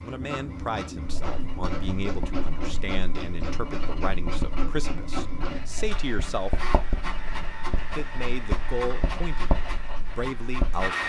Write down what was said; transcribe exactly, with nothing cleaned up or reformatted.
When a man prides himself on being able to understand and interpret the writings of Chrysippus, say to yourself, "It made the goal appointed, bravely out."